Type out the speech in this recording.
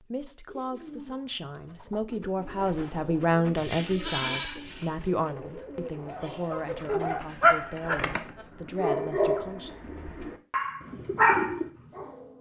Mist clogs the sunshine, smoky dwarf houses have we round on every side. Matthew Arnold. Things the horror at your own possible failure, the dread lest your conscience...